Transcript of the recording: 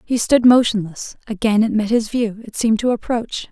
He stood motionless. Again it met his view. It seemed to approach.